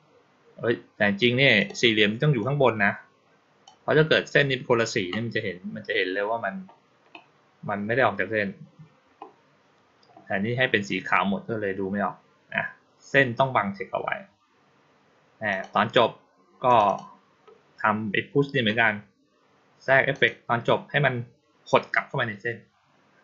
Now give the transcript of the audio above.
แต่จริงเนี่ยสี่เหลี่ยมต้องอยู่ข้างบนนะเพราะถ้าเกิดเส้นนี้เป็นคนละสีเนี่ยมันจะเห็นเลยว่ามันไม่ได้ออกจากเส้นแต่นี่ให้เป็นสีขาวหมดก็เลยดูไม่ออกนะเส้นต้องบังเช็คเอาไว้ตอนจบก็ทำไอ้พุชนี่เหมือนกันแทรกเอฟเฟกต์ตอนจบให้มันหดกลับเข้ามาในเส้น